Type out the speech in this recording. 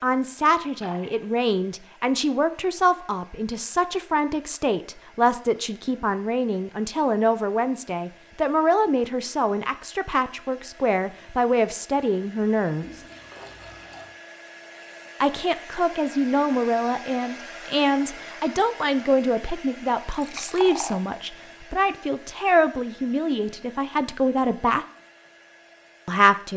On Saturday it rained, and she worked herself up into such a frantic state lest it should keep on raining until and over Wednesday that Marilla made her sew an extra patchwork square by way of steadying her nerves. I can't cook, as you know, Marilla, and I don't mind going to a picnic without puffed sleeves so much, but I'd feel terribly humiliated if I had to go without a bath. You'll have to.